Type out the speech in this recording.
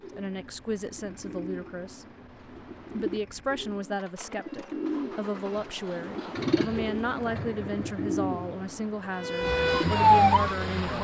and an exquisite sense of the ludicrous. But the expression was that of a skeptic, of a voluptuary, of a man not likely to venture his all on a single hazard, or to be a martyr in any cause.